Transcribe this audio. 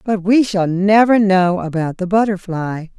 But we shall never know about the butterfly.